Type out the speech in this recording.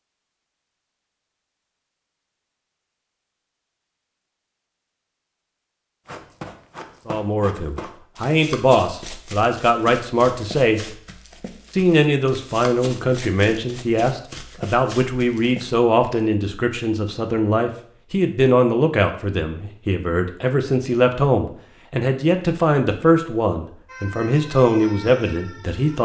All more of him. I ain't the boss, but I's got right smart to say. Seen any of those fine old country mansions, he asked, about which we read so often in descriptions of southern life? He had been on the lookout for them, he averred, ever since he left home, and had yet to find the first one, and from his tone it was evident that he thought